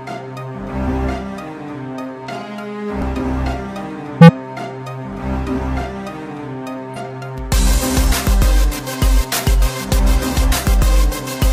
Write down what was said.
(no speech)